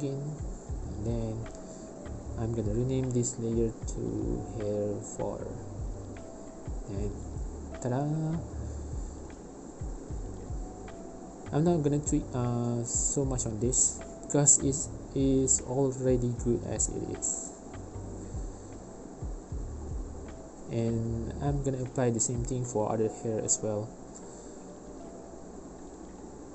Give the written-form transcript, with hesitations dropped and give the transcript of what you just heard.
and then I'm gonna rename this layer to hair fur, and ta-da! I'm not gonna tweak so much on this because it is already good as it is, and I'm gonna apply the same thing for other hair as well.